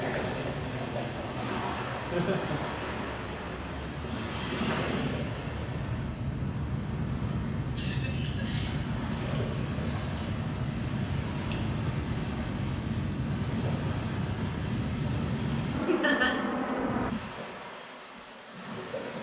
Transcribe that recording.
(no speech)